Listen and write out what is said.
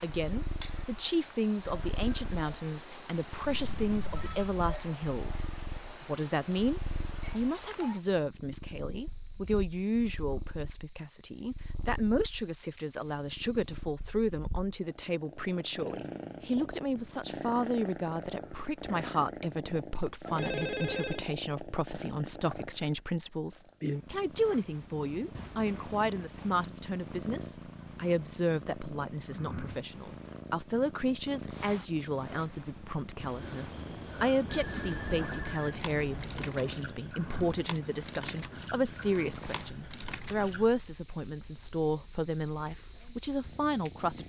Again, the chief things of the ancient mountains and the precious things of the everlasting hills. What does that mean? You must have observed, Miss Cayley, with your usual perspicacity, that most sugar sifters allow the sugar to fall through them onto the table prematurely. He looked at me with such fatherly regard that it pricked my heart ever to have poked fun at his interpretation of prophecy on stock exchange principles. Can I do anything for you? I inquired in the smartest tone of business. I observed that politeness is not professional. Our fellow creatures, as usual, I answered with prompt callousness. I object to these base utilitarian considerations being imported into the discussion of a serious question. There are worse disappointments in store for them in life, which is a final crust of